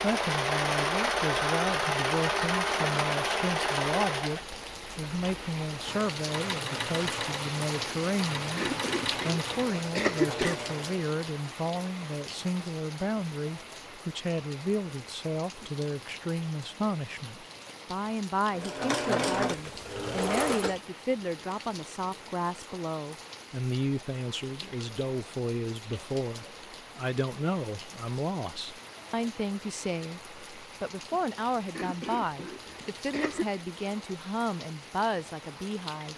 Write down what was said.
Second variable is route to be built in from our extensible object is making a survey of the coast of the Mediterranean, and accordingly they persevered in following that singular boundary which had revealed itself to their extreme astonishment. By and by he came to a garden, and there he let the fiddler drop on the soft grass below. And the youth answered as dolefully as before, "I don't know, I'm lost." Fine thing to say. But before an hour had gone by, the fiddler's head began to hum and buzz like a beehive.